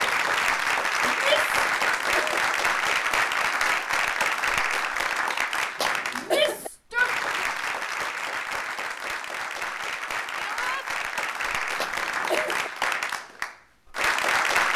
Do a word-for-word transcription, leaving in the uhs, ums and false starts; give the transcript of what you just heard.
(no speech)